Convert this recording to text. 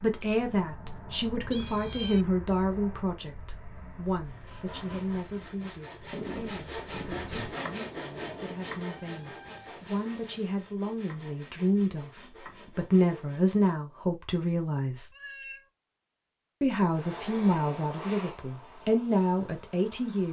But ere that, she would confide to him her Darwin project, one that she had never brooded to failure because too easily would have been vain, one that she had longingly dreamed of, but never, as now, hoped to realize. House a few miles out of Liverpool, and now at 80 years